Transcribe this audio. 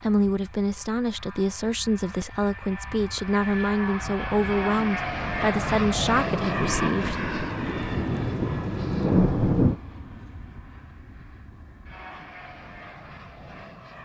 Emily would have been astonished at the assertions of this eloquent speech had not her mind been so overwhelmed by the sudden shock it had received.